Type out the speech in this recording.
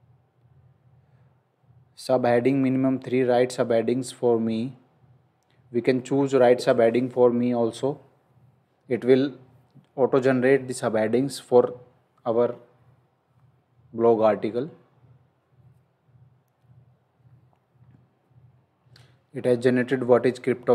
Subheading minimum 3 write subheadings for me. We can choose write subheading for me also. It will auto generate the subheadings for our blog article. It has generated what is crypto